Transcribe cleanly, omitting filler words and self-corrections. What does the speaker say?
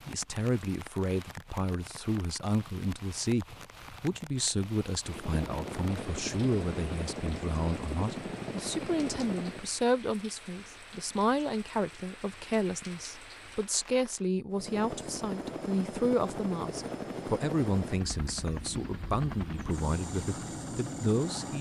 He is terribly afraid that the pirates threw his uncle into the sea. Would you be so good as to find out for me for sure whether he has been drowned or not? The superintendent preserved on his face the smile and character of carelessness, but scarcely was he out of sight when he threw off the mask. For everyone thinks himself so abundantly provided with it that those he